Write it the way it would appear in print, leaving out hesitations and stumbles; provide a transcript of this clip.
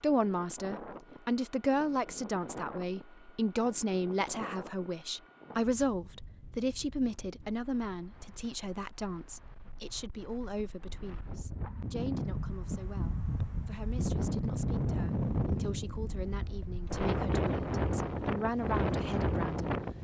"Go on, master, and if the girl likes to dance that way, in God's name let her have her wish." I resolved that if she permitted another man to teach her that dance, it should be all over between us. Jane did not come off so well, for her mistress did not speak to her until she called her in that evening to make her toilet, and ran around ahead of Brandon,